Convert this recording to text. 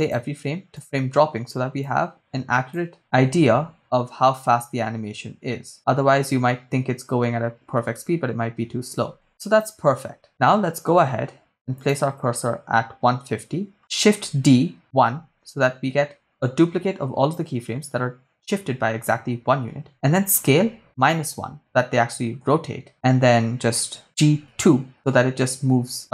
every frame to frame dropping so that we have an accurate idea of how fast the animation is. Otherwise, you might think it's going at a perfect speed, but it might be too slow. So that's perfect. Now let's go ahead and place our cursor at 150, Shift D 1, so that we get a duplicate of all of the keyframes that are shifted by exactly 1 unit, and then scale -1, that they actually rotate, and then just G2 so that it just moves